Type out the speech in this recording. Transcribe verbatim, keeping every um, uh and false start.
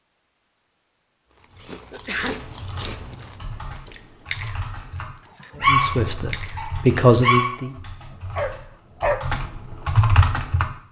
And swifter because of his deep